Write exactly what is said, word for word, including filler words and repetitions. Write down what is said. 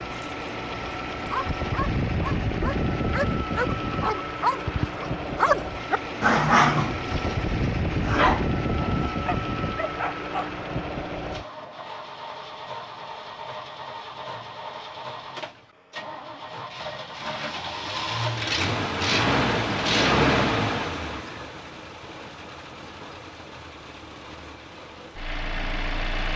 (no speech)